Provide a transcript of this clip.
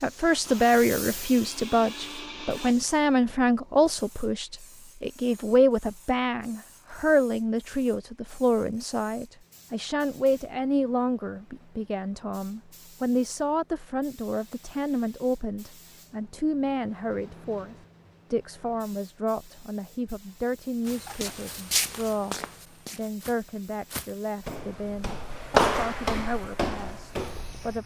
At first the barrier refused to budge, but when Sam and Frank also pushed, it gave way with a bang, hurling the trio to the floor inside. "I shan't wait any longer," began Tom, when they saw the front door of the tenement opened, and 2 men hurried forth. Dick's form was dropped on a heap of dirty newspapers and straw. Then Dirk and Dexter left the bin. That started an hour past, but a